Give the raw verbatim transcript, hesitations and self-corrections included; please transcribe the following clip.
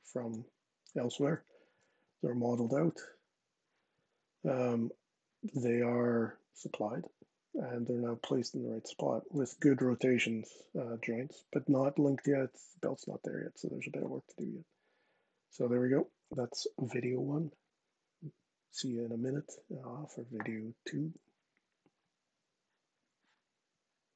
from elsewhere. They're modeled out, um, they are supplied, and they're now placed in the right spot with good rotations uh, joints, but not linked yet. The belt's not there yet, so there's a bit of work to do yet. So there we go. That's video one. See you in a minute uh, for video two.